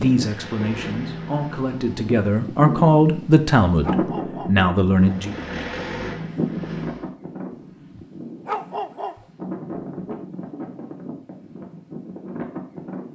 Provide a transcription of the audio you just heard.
These explanations, all collected together, are called the Talmud. Now the learned Jew.